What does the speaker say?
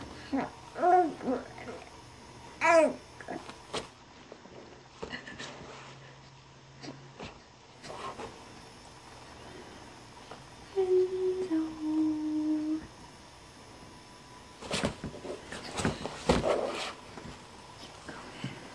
(no speech)